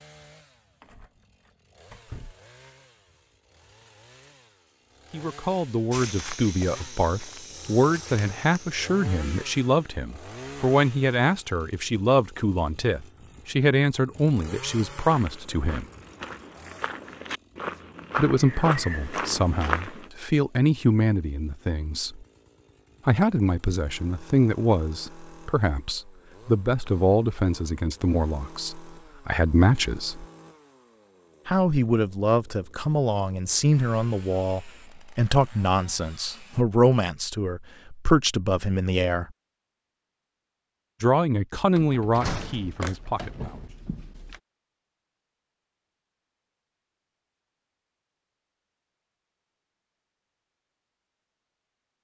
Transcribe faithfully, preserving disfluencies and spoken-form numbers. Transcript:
He recalled the words of Thuvia of Barth, words that had half assured him that she loved him, for when he had asked her if she loved Culann Tith, she had answered only that she was promised to him. But it was impossible, somehow, to feel any humanity in the things. I had in my possession a thing that was, perhaps, the best of all defenses against the Morlocks. I had matches. How he would have loved to have come along and seen her on the wall and talked nonsense or romance to her, perched above him in the air. Drawing a cunningly wrought key from his pocket pouch.